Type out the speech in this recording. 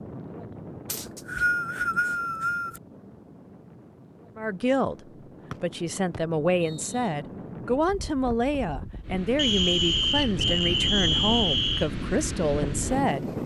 our guild. But she sent them away and said, "Go on to Malaya, and there you may be cleansed and return home." Of Crystal and said,